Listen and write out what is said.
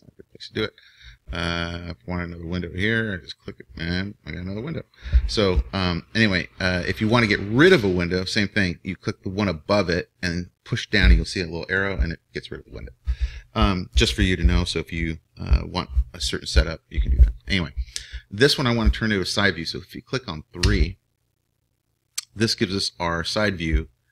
Good place to do it. If I want another window here, I just click it, and I got another window. So anyway, if you want to get rid of a window, same thing. You click the one above it and push down, and you'll see a little arrow, and it gets rid of the window. Just for you to know. So if you want a certain setup, you can do that. Anyway, this one I want to turn into a side view. So if you click on 3, this gives us our side view